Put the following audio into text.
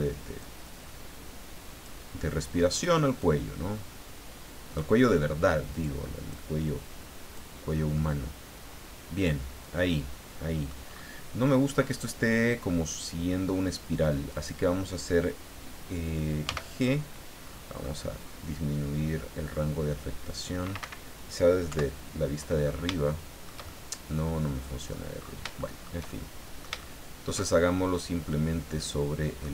de respiración al cuello, ¿no? Al cuello de verdad, digo, el cuello humano. Bien, ahí. No me gusta que esto esté como siguiendo una espiral, así que vamos a hacer G. Vamos a disminuir el rango de afectación. Sea desde la vista de arriba. No me funciona de arriba. Bueno, en fin. Entonces hagámoslo simplemente sobre el